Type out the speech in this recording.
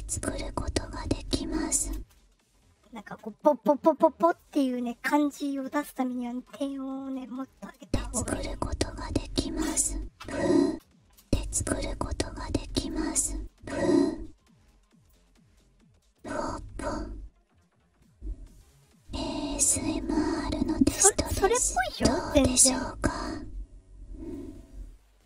作ることができます。なんかこうポポポポポっていうね感じを出すためには低音をねもっと上げた方がいい。作ることができます。プーで作ることができます。プーポポ ASMR のテストです。どうでしょうか。